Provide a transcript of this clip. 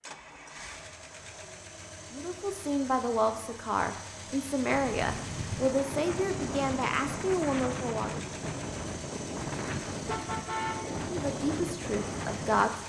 Beautiful scene by the well of Sychar in Samaria, where the Savior began by asking a woman for water. The deepest truth of God's